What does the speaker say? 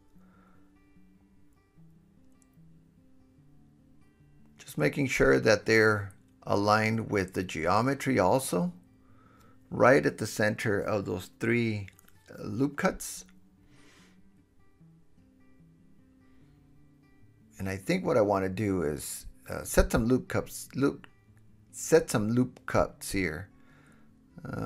Just making sure that they're aligned with the geometry also, right at the center of those 3 loop cuts. And I think what I want to do is set some loop cuts here.